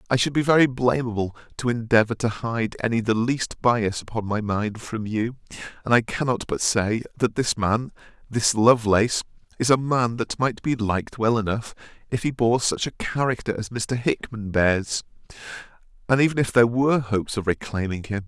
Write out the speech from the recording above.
I should be very blamable to endeavour to hide any the least bias upon my mind from you, and I cannot but say that this man, this Lovelace, is a man that might be liked well enough if he bore such a character as Mr. Hickman bears. And even if there were hopes of reclaiming him,